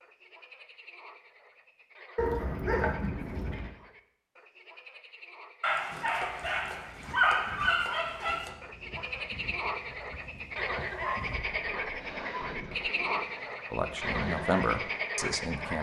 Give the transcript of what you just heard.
Election in November. This is in Canada.